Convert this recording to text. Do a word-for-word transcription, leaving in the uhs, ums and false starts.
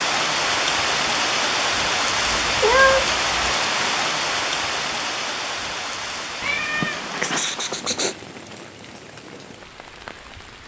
Yeah.